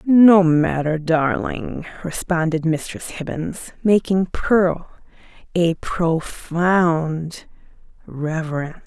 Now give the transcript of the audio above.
"No matter, darling," responded Mistress Hibbins, making Pearl a profound reverence.